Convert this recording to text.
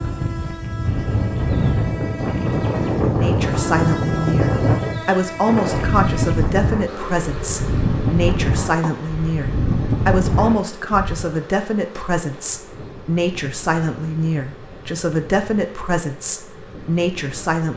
Nature silently near. I was almost conscious of a definite presence. Nature silently near. I was almost conscious of a definite presence. Nature silently near. Just of a definite presence. Nature silently